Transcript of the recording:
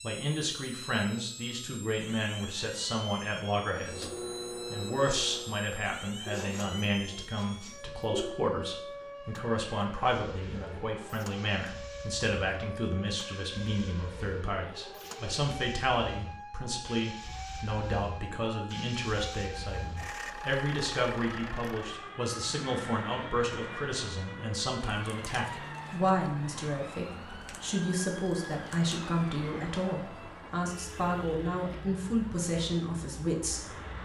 By indiscreet friends, these two great men were set somewhat at loggerheads, and worse might have happened had they not managed to come to close quarters and correspond privately in a quite friendly manner, instead of acting through the mischievous medium of third parties. By some fatality, principally, no doubt, because of the interest they excited, every discovery he published was the signal for an outburst of criticism and sometimes an attack. Why, Mr. Elphick, should you suppose that I should come to you at all? Asked Spargo, now in full possession of his wits.